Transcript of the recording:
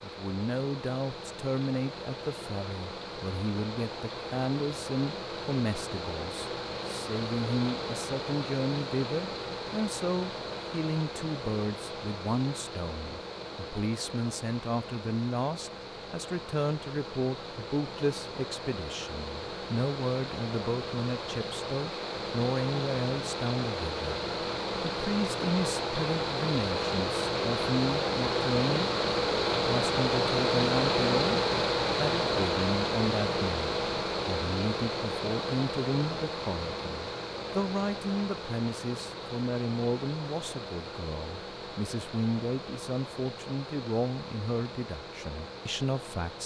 but would no doubt terminate at the ferry, where he would get the candles and comestibles, saving him a second journey thither, and so killing 2 birds with 1 stone. The policeman sent after the last has returned to report a bootless expedition. No word of the boatman at Chepstow, nor anywhere else down the river. The priest in his peregrinations, often nocturnal, accustomed to take a lamp away, had it with him on that night, having lit it before entering the corridor. Though writing the premises for Mary Morgan was a good girl, Mrs. Wingate is unfortunately wrong in her deduction of facts